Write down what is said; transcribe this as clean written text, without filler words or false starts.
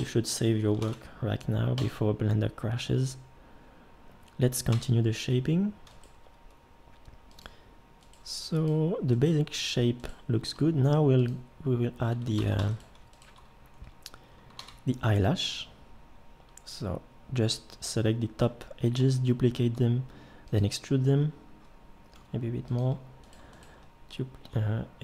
You should save your work right now before Blender crashes. Let's continue the shaping. So the basic shape looks good. Now we will add the eyelash. So just select the top edges, duplicate them, then extrude them, maybe a bit more.